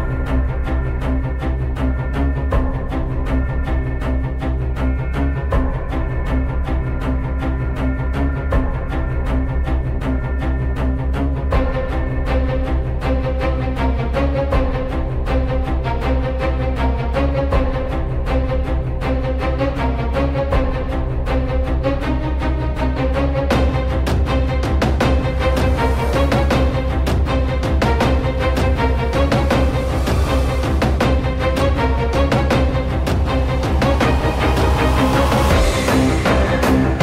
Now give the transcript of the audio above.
(no speech)